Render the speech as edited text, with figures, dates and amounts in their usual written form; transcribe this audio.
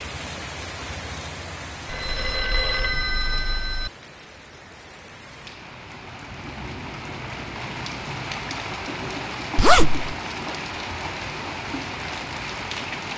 (no speech)